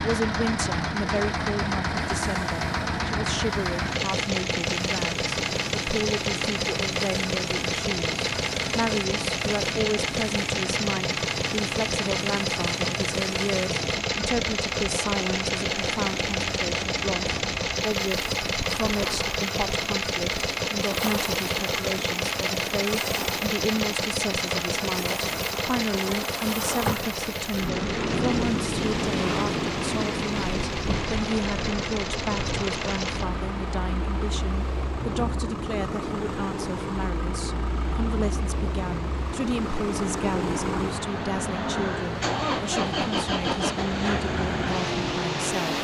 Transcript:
It was in winter, in a very cold month of December. She was shivering, half naked, in rags. The poor little feet were all red in their wooden shoes. Marius, who had always present to his mind the inflexible grandfather of his early years, interpreted this silence as a profound contemplation of loss, or with, from it, in hot conflict, and augmented his preparations for the grave in the inmost recesses of his mind. Finally, on the 7th of September, 4 months to a day after the sorrowful night, when he had been brought back to his grandfather in a dying condition, the doctor declared that he would answer for Marius. Convalescence began. Should he impose his galleys and use 2 dazzling children, or should he consummate his immutable involvement by himself?